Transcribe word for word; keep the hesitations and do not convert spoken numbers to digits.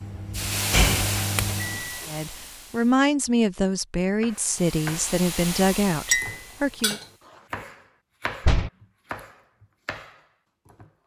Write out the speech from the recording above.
Reminds me of those buried cities that have been dug out. Hercules.